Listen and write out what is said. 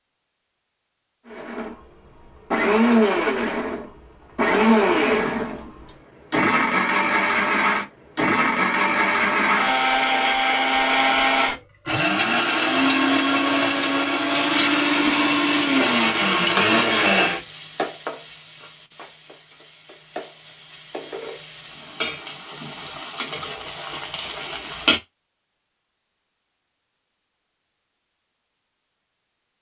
(no speech)